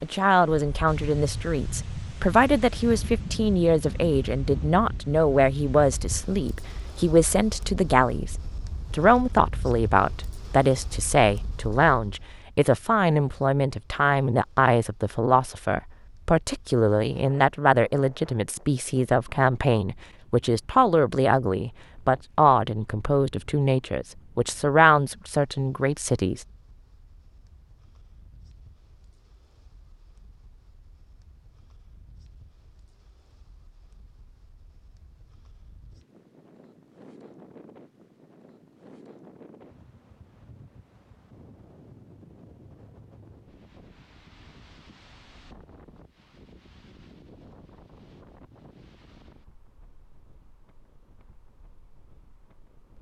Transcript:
A child was encountered in the streets. Provided that he was 15 years of age and did not know where he was to sleep, he was sent to the galleys. To roam thoughtfully about, that is to say, to lounge, is a fine employment of time in the eyes of the philosopher, particularly in that rather illegitimate species of campaign, which is tolerably ugly, but odd and composed of two natures, which surrounds certain great cities.